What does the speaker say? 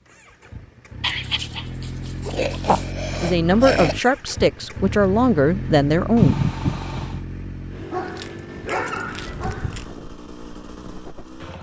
Is a number of sharp sticks which are longer than their own.